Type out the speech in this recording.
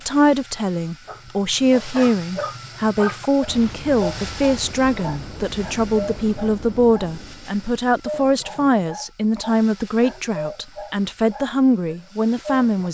tired of telling, or she of hearing, how they fought and killed the fierce dragon that had troubled the people of the border, and put out the forest fires in the time of the great drought, and fed the hungry when the famine was